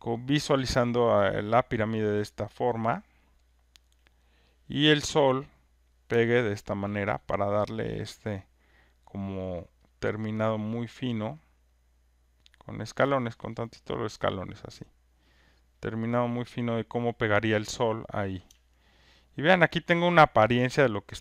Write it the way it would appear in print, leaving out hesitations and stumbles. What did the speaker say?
visualizando la pirámide de esta forma y el sol pegue de esta manera para darle como terminado muy fino con escalones, con tantito los escalones así, terminado muy fino de cómo pegaría el sol ahí. Y vean, aquí tengo una apariencia de lo que